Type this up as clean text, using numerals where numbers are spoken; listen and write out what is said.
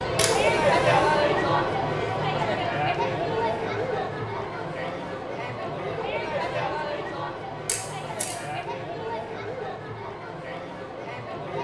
(no speech)